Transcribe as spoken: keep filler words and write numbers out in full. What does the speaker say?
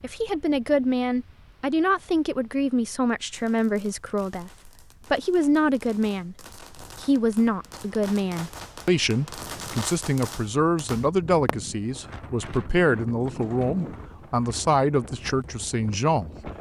If he had been a good man, I do not think it would grieve me so much to remember his cruel death. But he was not a good man. He was not a good man. Collation, consisting of preserves and other delicacies, was prepared in the little room on the side of the Church of Saint Jean.